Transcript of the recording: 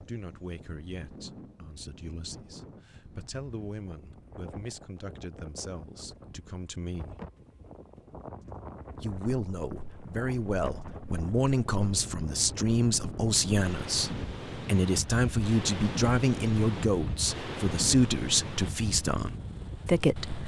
"Do not wake her yet," answered Ulysses, "but tell the women who have misconducted themselves to come to me." "You will know very well when morning comes from the streams of Oceanus, and it is time for you to be driving in your goats for the suitors to feast on." Thicket